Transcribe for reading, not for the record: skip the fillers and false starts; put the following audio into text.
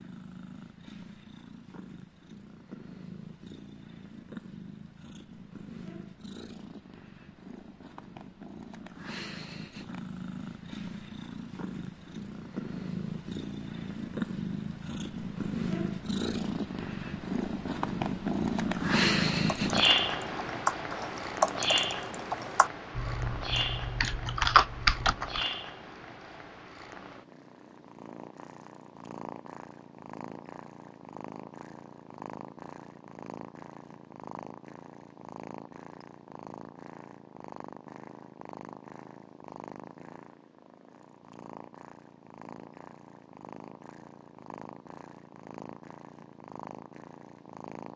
(no speech)